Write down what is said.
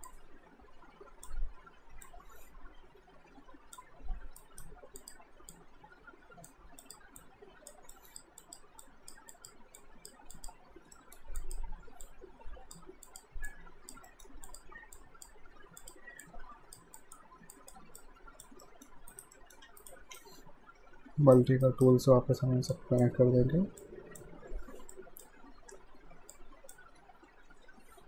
Multi का tool से वापस हम सब कनेक्ट कर देंगे।